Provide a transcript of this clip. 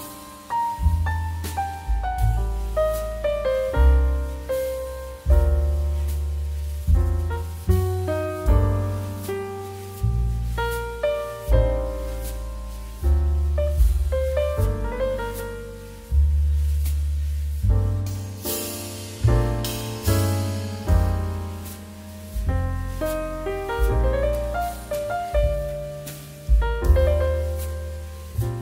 (no speech)